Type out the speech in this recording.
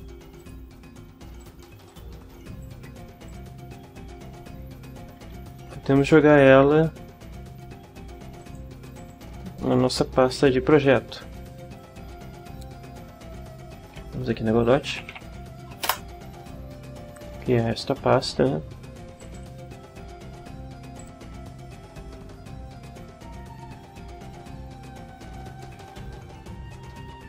Podemos jogar ela na nossa pasta de projeto. Vamos aqui na Godot, que é esta pasta, né?